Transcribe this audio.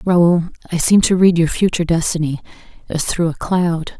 Raoul, I seem to read your future destiny as through a cloud.